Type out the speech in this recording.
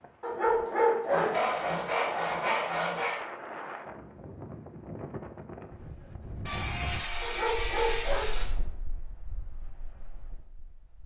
(no speech)